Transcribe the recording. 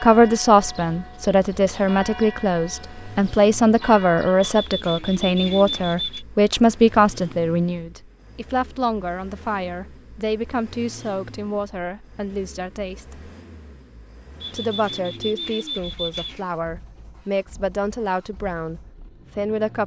Cover the saucepan so that it is hermetically closed, and place on the cover a receptacle containing water, which must be constantly renewed. If left longer on the fire, they become too soaked in water and lose their taste. To the butter 2 teaspoonfuls of flour. Mix but don't allow to brown. Thin with a cup